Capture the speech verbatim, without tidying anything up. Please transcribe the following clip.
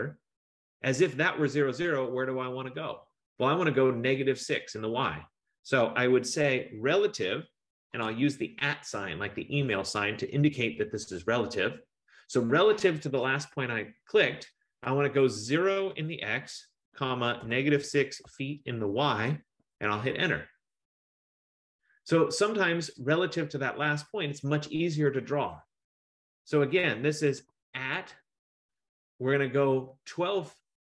as if that were zero, zero, where do I want to go? Well, I want to go negative six in the y. So I would say relative, and I'll use the at sign, like the email sign, to indicate that this is relative. So relative to the last point I clicked, I want to go zero in the x, comma, negative six feet in the y, and I'll hit enter. So sometimes relative to that last point, it's much easier to draw. So again, this is at, we're going to go twelve